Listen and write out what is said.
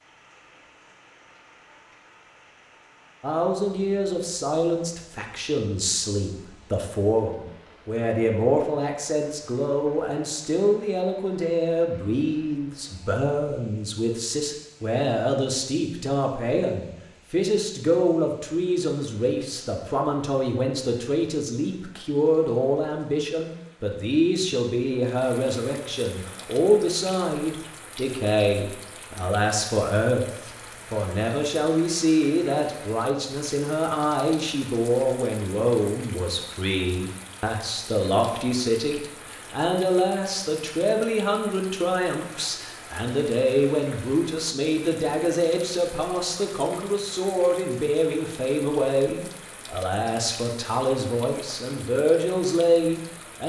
1,000 years of silenced factions sleep, the forum, where the immortal accents glow, and still the eloquent air breathes, burns with where the steep Tarpeian, fittest goal of treason's race, the promontory whence the traitor's leap cured all ambition. But these shall be her resurrection, all beside decay. Alas for earth, for never shall we see that brightness in her eye she bore when Rome was free. Alas the lofty city, and alas the trebly 100 triumphs, and the day when Brutus made the dagger's edge surpass the conqueror's sword in bearing fame away. Alas for Tully's voice and Virgil's lay,